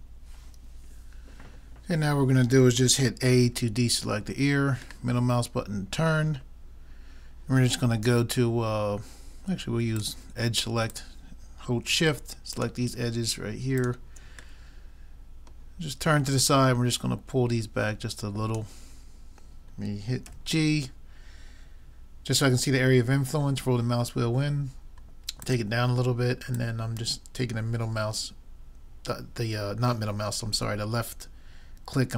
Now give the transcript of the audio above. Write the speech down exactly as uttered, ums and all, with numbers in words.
And now what we're going to do is just hit A to deselect the ear, middle mouse button turn. And we're just going to go to, uh, actually we'll use edge select, hold shift, select these edges right here. Just turn to the side, we're just going to pull these back just a little. Let me hit G, just so I can see the area of influence, roll the mouse wheel in, take it down a little bit, and then I'm just taking the middle mouse, the, the uh, not middle mouse, I'm sorry, the left click